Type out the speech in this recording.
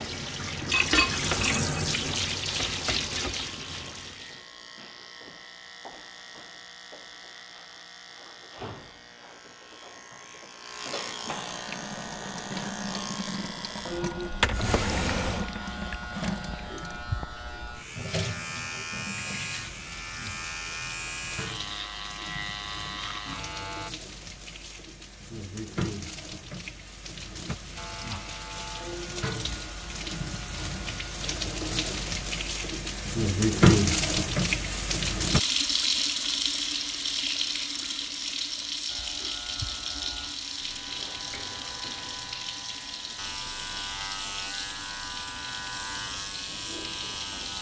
(no speech)